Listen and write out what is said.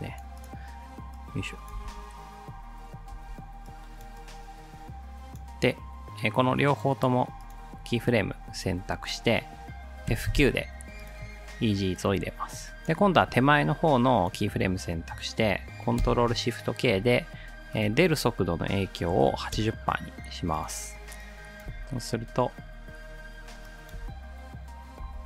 ね。よいしょ。で、この両方ともキーフレーム選択して、F9 で EasyEase を入れます。で、今度は手前の方のキーフレーム選択して、Ctrl+Shift+K で、出る速度の影響を 80% にします。そうすると、